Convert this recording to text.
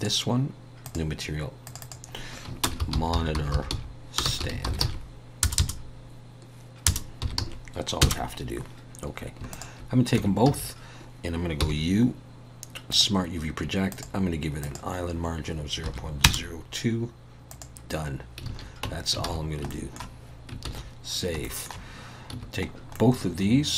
this one, new material, monitor stand. That's all we have to do. Okay, I'm going to take them both, and I'm going to go U, Smart UV Project. I'm going to give it an island margin of 0.02. Done. That's all I'm going to do. Save. Take both of these.